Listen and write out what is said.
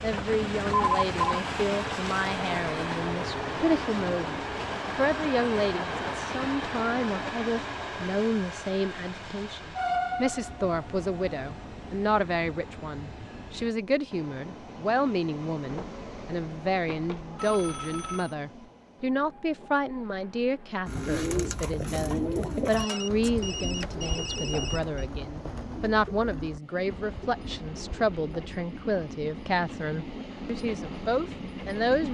Every young lady may feel for my heroine in this critical moment. For every young lady has at some time or other known the same agitation. Mrs. Thorpe was a widow, and not a very rich one. She was a good-humoured, well-meaning woman, and a very indulgent mother. Do not be frightened, my dear Catherine, whispered Isabella, but I am really going to dance with your brother again. But not one of these grave reflections troubled the tranquillity of Catherine. The duties of both, and those